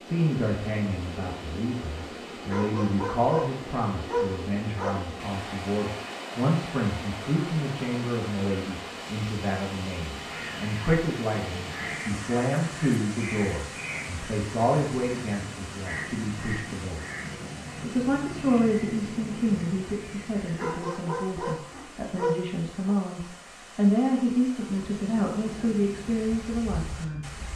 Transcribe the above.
Fiends are hanging about the region, and they will recall his promise to avenge her on the border. One springs from fruit from the chamber of Milady into that of the maid, and quick as lightning, he slammed to the door, and placed all his weight against it to be pushed the door. It was like the story of the Eastern king who dipped his head into the water at the magician's command, and there he instantly took it out, basically the experience of a lifetime.